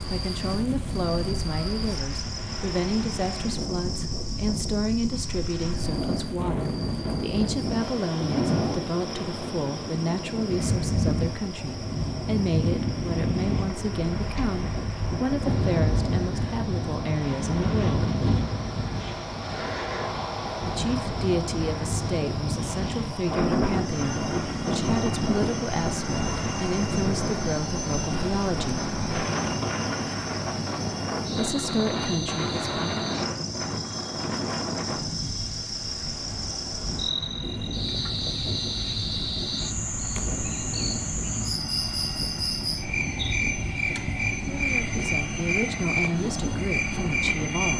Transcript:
by controlling the flow of these mighty rivers, preventing disastrous floods, and storing and distributing surplus water, the ancient Babylonians developed to the full the natural resources of their country, and made it, what it may once again become, one of the fairest and most habitable areas in the world. The chief deity of a state was a central figure in a pantheon, which had its political aspect and influenced the growth of local theology. This historic country is represent the original animistic group from which he evolved.